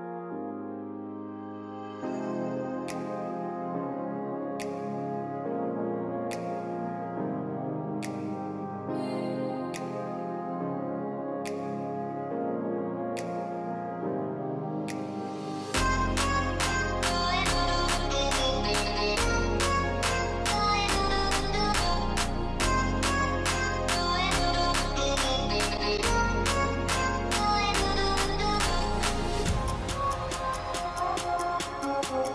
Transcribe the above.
(no speech)